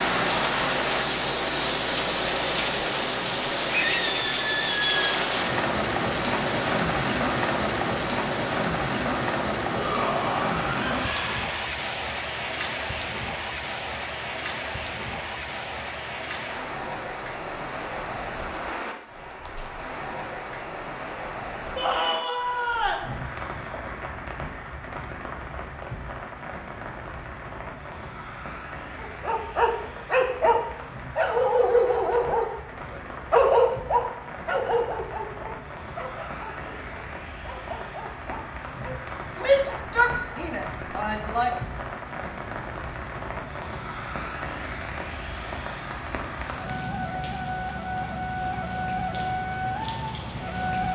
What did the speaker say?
Mr. Penis, I'd like...